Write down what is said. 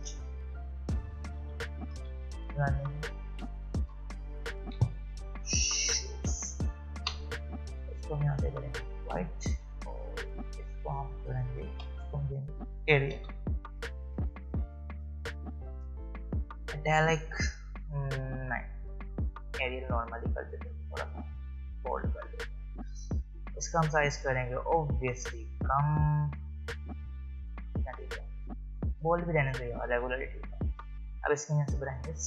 running shoes, इसको हम यहाँ पे करेंगे white और इसको हम करेंगे, इसको हम देंगे carry, italic नहीं, एरियल नॉर्मली कर देते हैं, थोड़ा सा बोल्ड कर देते हैं, इसका हम साइज करेंगे ऑब्वियसली कम, बोल्ड भी रहने चाहिए रेगुलरिटी। अब इसके यहाँ से बनाएंगे